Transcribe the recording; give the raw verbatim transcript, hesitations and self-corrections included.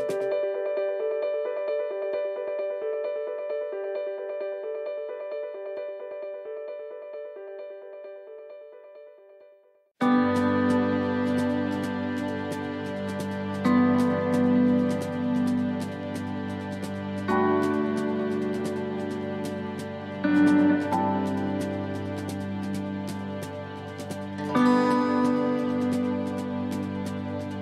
(no speech)